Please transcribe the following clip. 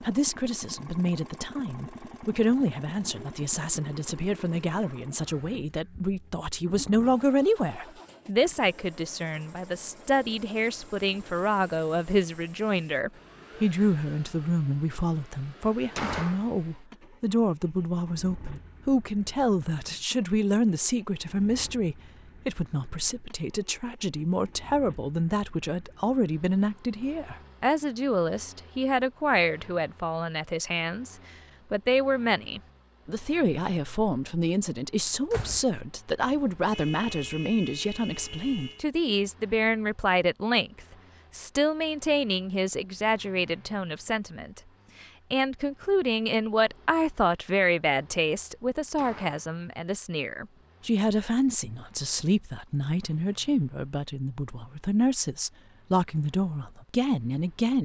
Had this criticism been made at the time, we could only have answered that the assassin had disappeared from the gallery in such a way that we thought he was no longer anywhere. This I could discern by the studied hair-splitting farrago of his rejoinder. He drew her into the room and we followed them, for we had to know. The door of the boudoir was open. Who can tell that, should we learn the secret of her mystery, it would not precipitate a tragedy more terrible than that which had already been enacted here? As a duelist, he had acquired who had fallen at his hands, but they were many. The theory I have formed from the incident is so absurd that I would rather matters remained as yet unexplained. To these the Baron replied at length, still maintaining his exaggerated tone of sentiment, and concluding in what I thought very bad taste with a sarcasm and a sneer. She had a fancy not to sleep that night in her chamber, but in the boudoir with her nurses, locking the door on them. Again and again